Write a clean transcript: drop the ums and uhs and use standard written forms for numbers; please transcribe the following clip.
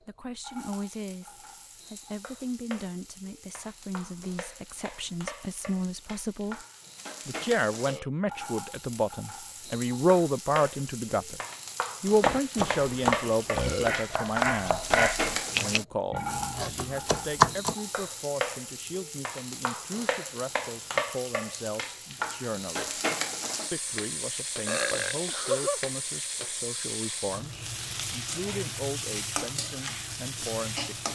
The question always is, has everything been done to make the sufferings of these exceptions as small as possible? The chair went to matchwood at the bottom, and we rolled apart into the gutter. You will promptly show the envelope of the letter to my man, Lester, when you call. He has to take every precaution to shield me from the intrusive rascals who call themselves journalists. Victory was obtained by wholesale promises of social reforms, including old age pension and foreign sickness.